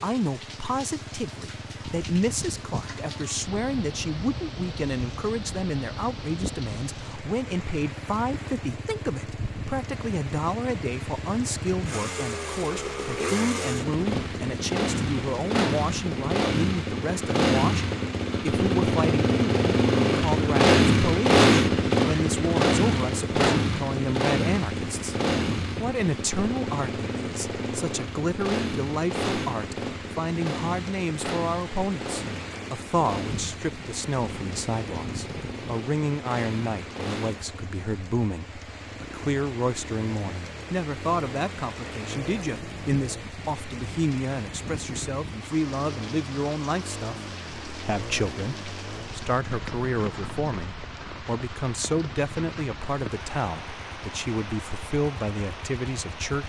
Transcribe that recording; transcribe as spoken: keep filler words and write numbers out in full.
I know positively that Missus Clark, after swearing that she wouldn't weaken and encourage them in their outrageous demands, went and paid five fifty. Think of it! Practically a dollar a day for unskilled work and, of course, for food and room and a chance to do her own washing right in with the rest of the wash. If we were fighting England, we would call the radicals police. When this war is over, I suppose we'll be calling them red anarchists. What an eternal art it is. Such a glittery, delightful art, finding hard names for our opponents. A thaw which stripped the snow from the sidewalks. A ringing iron night when the lakes could be heard booming. A clear, roistering morning. Never thought of that complication, did you? In this off to Bohemia and express yourself and free love and live your own life stuff. Have children, start her career of reforming, or become so definitely a part of the town that she would be fulfilled by the activities of church